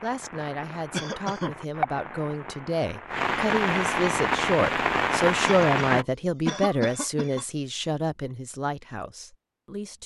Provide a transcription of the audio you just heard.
Last night I had some talk with him about going today, cutting his visit short. So sure am I that he'll be better as soon as he's shut up in his lighthouse. At least